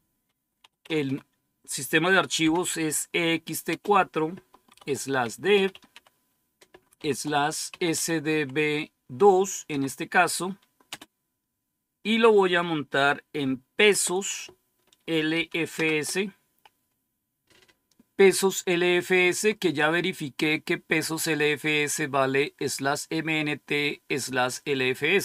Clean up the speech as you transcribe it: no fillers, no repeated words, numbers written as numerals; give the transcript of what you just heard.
el sistema de archivos es ext4/dev/sdb2 en este caso, y lo voy a montar en pesos LFS. Pesos LFS, que ya verifiqué que pesos LFS vale /mnt/LFS.